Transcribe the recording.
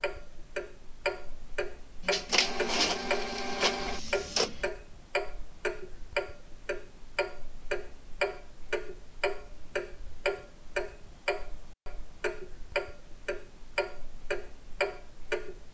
(no speech)